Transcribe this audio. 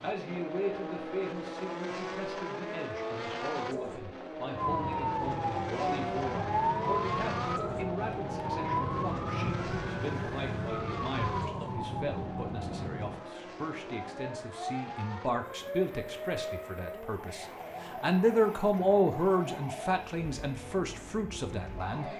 As he awaited the fatal signal, he tested the edge of his horrible weapon by holding it over his brawny forearm, for the cat, in rapid succession, flock of sheep was been piped by the admirers of his fellow but necessary office. First, the extensive sea in barks built expressly for that purpose, and thither come all herds and fatlings and first fruits of that land,